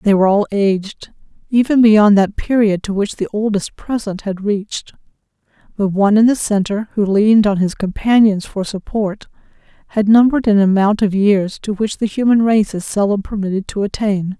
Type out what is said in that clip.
They were all aged, even beyond that period to which the oldest present had reached. The one in the center, who leaned on his companions for support, had numbered an amount of years to which the human race is seldom permitted to attain.